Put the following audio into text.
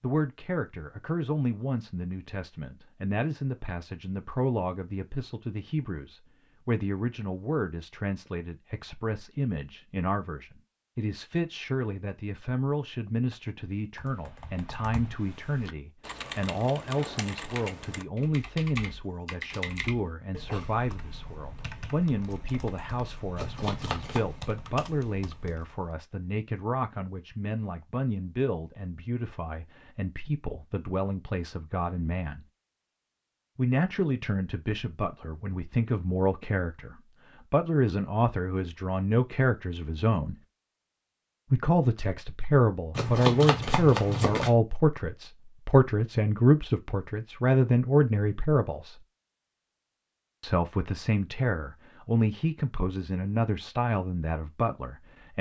The word "character" occurs only once in the New Testament, and that is in the passage in the prologue of the Epistle to the Hebrews, where the original word is translated "express image" in our version. It is fit, surely, that the ephemeral should minister to the eternal, and time to eternity, and all else in this world to the only thing in this world that shall endure and survive this world. Bunyan will people the house for us once it is built, but Butler lays bare for us the naked rock on which men like Bunyan build and beautify and people the dwelling place of God and man. We naturally turn to Bishop Butler when we think of moral character. Butler is an author who has drawn no characters of his own. We call the text a parable, but our Lord's parables are all portraits and groups of portraits rather than ordinary parables. Himself with the same terror, only he composes in another style than that of Butler, and